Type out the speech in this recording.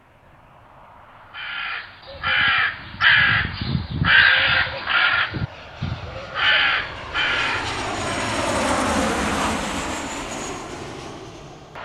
(no speech)